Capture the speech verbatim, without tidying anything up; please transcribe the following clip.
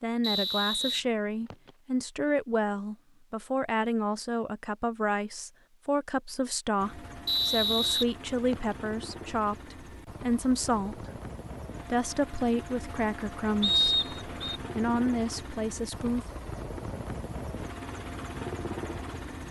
Then add a glass of sherry and stir it well before adding also a cup of rice, four cups of stock, several sweet chili peppers chopped, and some salt. Dust a plate with cracker crumbs, and on this place a spoonful